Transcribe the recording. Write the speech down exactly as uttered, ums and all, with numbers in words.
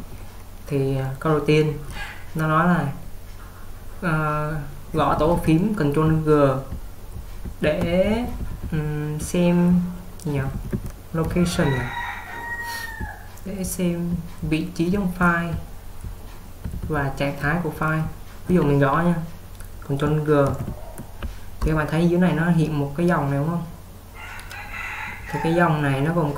Thì câu đầu tiên nó nói là uh, gõ tổ phím Ctrl G để um, xem gì nhỉ? Location này. Để xem vị trí trong file và trạng thái của file. Ví dụ mình gõ nha, Ctrl G thì các bạn thấy dưới này nó hiện một cái dòng này đúng không? Thì cái dòng này nó gồm